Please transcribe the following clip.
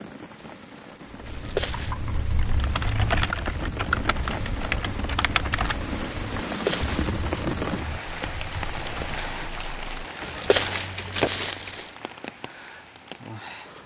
(no speech)